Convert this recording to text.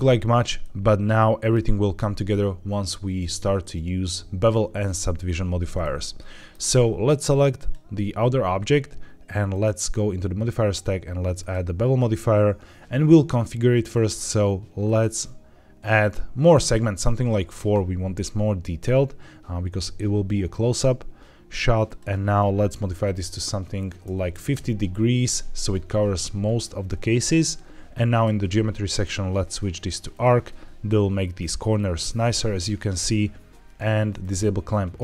like much, but now everything will come together once we start to use bevel and subdivision modifiers. So let's select the outer object and let's go into the modifier stack and let's add the bevel modifier, and we'll configure it first. So let's add more segments, something like 4. We want this more detailed because it will be a close-up shot. And now let's modify this to something like 50 degrees so it covers most of the cases. And now in the geometry section, let's switch this to arc. They'll make these corners nicer, as you can see, and disable clamp